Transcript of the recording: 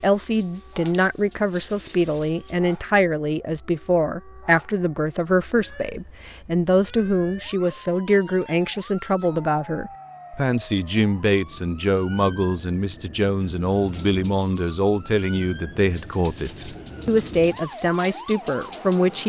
Elsie did not recover so speedily and entirely as before after the birth of her first babe, and those to whom she was so dear grew anxious and troubled about her. Fancy Jim Bates and Joe Muggles and Mr. Jones and old Billy Maunders all telling you that they had caught it. To a state of semi-stupor from which